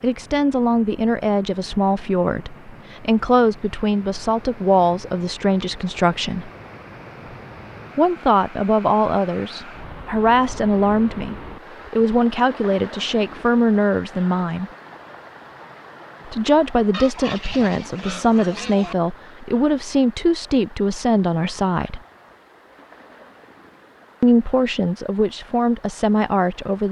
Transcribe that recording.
It extends along the inner edge of a small fjord, enclosed between basaltic walls of the strangest construction. One thought, above all others, harassed and alarmed me. It was one calculated to shake firmer nerves than mine. To judge by the distant appearance of the summit of Snaefell, it would have seemed too steep to ascend on our side. Portions of which formed a semi-arch over